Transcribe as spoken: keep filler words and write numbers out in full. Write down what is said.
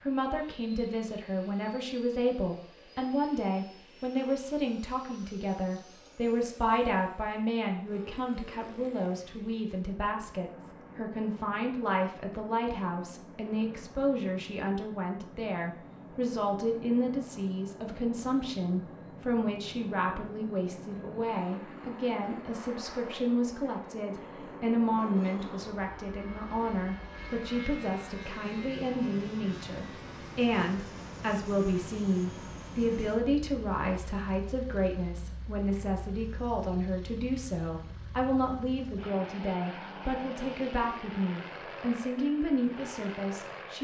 Her mother came to visit her whenever she was able, and one day, when they were sitting talking together, they were spied out by a man who had come to cut willows to weave into baskets. Her confined life at the lighthouse and the exposure she underwent there resulted in the disease of consumption, from which she rapidly wasted away. Again a subscription was collected, and a monument was erected in her honor, but she possessed a kindly and winning nature, and, as will be seen, the ability to rise to heights of greatness when necessity called on her to do so. I will not leave the girl today, but will take her back with me, and sinking beneath the surface, she